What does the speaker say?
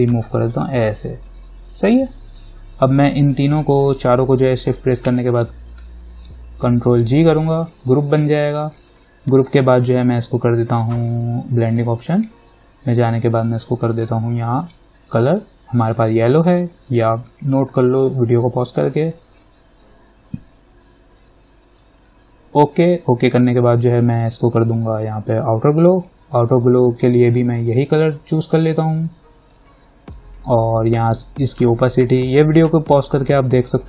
Remove कर देता हूँ ऐसे, सही है। अब मैं इन तीनों को चारों को जो है शिफ्ट प्रेस करने के बाद Ctrl+G करूँगा, ग्रुप बन जाएगा। ग्रुप के बाद जो है मैं इसको कर देता हूँ ब्लेंडिंग ऑप्शन में जाने के बाद मैं इसको कर देता हूँ यहाँ कलर, हमारे पास येलो है, या नोट कर लो वीडियो को पॉज करके। ओके करने के बाद जो है मैं इसको कर दूंगा यहाँ पे आउटर ग्लो। आउटर ग्लो के लिए भी मैं यही कलर चूज़ कर लेता हूँ और यहाँ इसकी ओपेसिटी, ये वीडियो को पॉज करके आप देख सकते